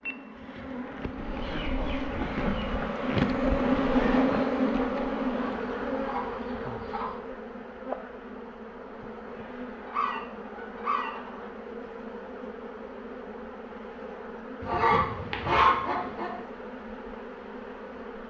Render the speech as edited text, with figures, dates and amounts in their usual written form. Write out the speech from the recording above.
(no speech)